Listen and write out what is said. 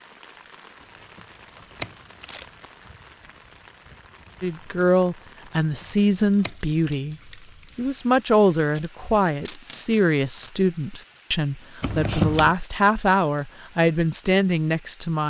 Girl and the season's beauty. He was much older and a quiet, serious student, that for the last half hour I had been standing next to my